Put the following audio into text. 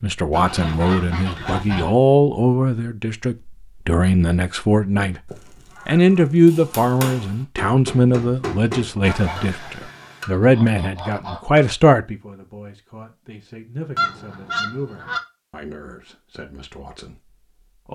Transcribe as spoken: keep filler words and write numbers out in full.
Mister Watson rode in his buggy all over their district during the next fortnight, and interviewed the farmers and townsmen of the legislative district. The red man had gotten quite a start before the boys caught the significance of his maneuver. "My nerves," said Mister Watson.